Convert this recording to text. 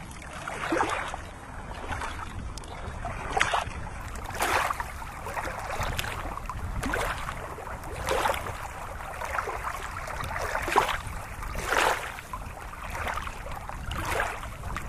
(no speech)